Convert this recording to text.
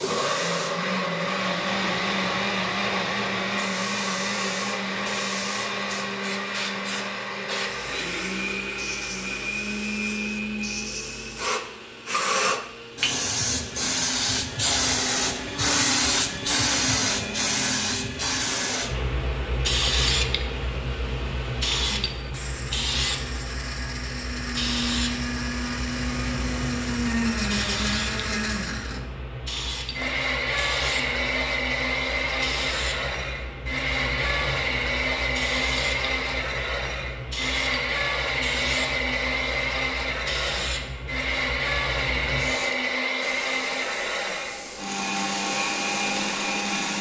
(no speech)